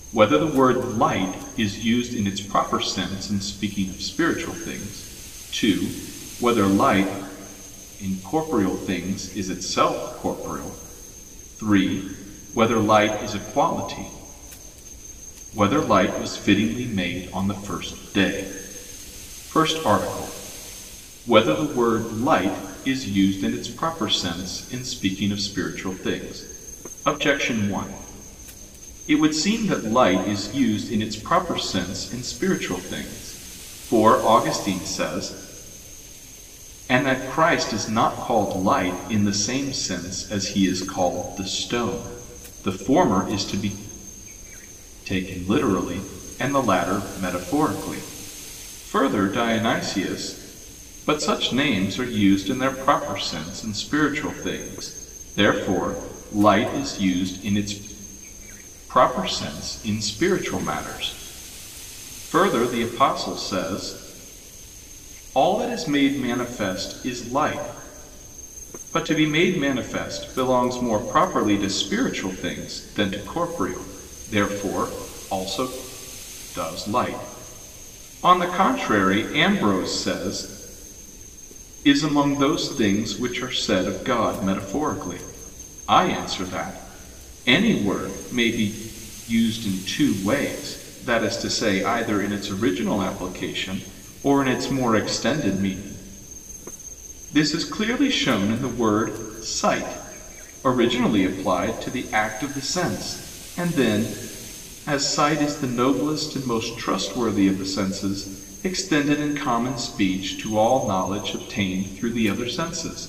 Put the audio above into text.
Whether the word light is used in its proper sense in speaking of spiritual things. 2. Whether light in corporeal things is itself corporeal. 3. Whether light is a quality. Whether light was fittingly made on the first day. First article. Whether the word light is used in its proper sense in speaking of spiritual things. Objection 1. It would seem that light is used in its proper sense in spiritual things. For Augustine says, and that Christ is not called light in the same sense as he is called the stone. The former is to be taken literally, and the latter metaphorically. Further, Dionysius, but such names are used in their proper sense in spiritual things. Therefore, light is used in its proper sense in spiritual matters. Further, the Apostle says, all that is made manifest is light. But to be made manifest belongs more properly to spiritual things than to corporeal. Therefore, also does light. On the contrary, Ambrose says, is among those things which are said of God metaphorically. I answer that any word may be used in two ways, that is to say, either in its original application or in its more extended meaning. This is clearly shown in the word sight, originally applied to the act of the sense, and then, as sight is the noblest and most trustworthy of the senses, extended in common speech to all knowledge obtained through the other senses.